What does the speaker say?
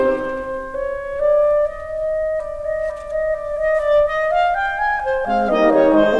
(no speech)